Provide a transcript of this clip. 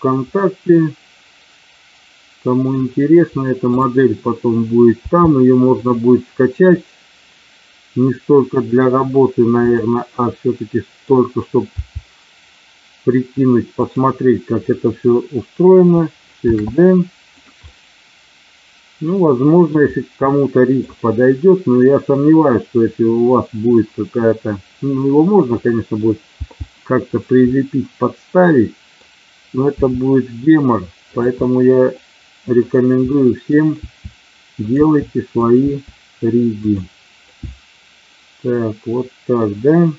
ВКонтакте. Кому интересно, эта модель потом будет там. Ее можно будет скачать. Не столько для работы, наверное, а все-таки столько, чтобы прикинуть, посмотреть, как это все устроено. CFD. Ну, возможно, если кому-то риг подойдет, но я сомневаюсь, что если у вас будет какая-то... Ну, его можно, конечно, будет как-то прилепить, подставить, но это будет гемор. Поэтому я рекомендую всем, делайте свои риги. Так, вот так, да.